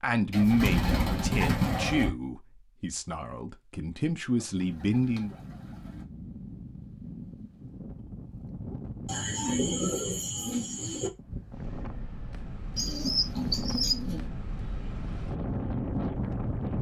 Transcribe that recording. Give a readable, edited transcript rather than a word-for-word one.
And make Tim chew, he snarled, contemptuously bending.